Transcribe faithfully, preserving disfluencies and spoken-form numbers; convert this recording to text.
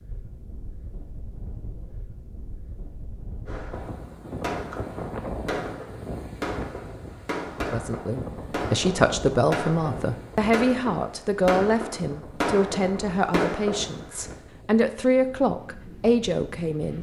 Presently, as she touched the bell for Martha. A heavy heart, the girl left him to attend to her other patients, and at three o'clock, Ajo came in.